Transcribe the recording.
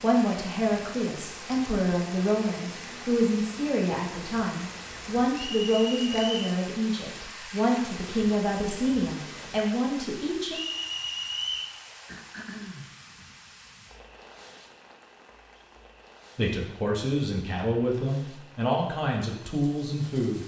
One went to Heraclius, Emperor of the Romans, who was in Syria at the time, one to the Roman governor of Egypt, one to the king of Abyssinia, and one to each They took horses and cattle with them, and all kinds of tools and food.